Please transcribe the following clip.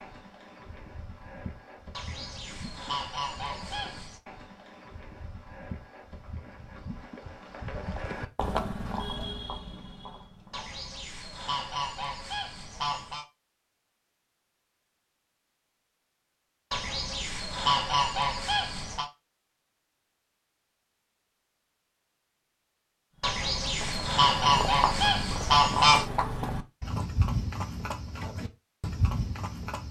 (no speech)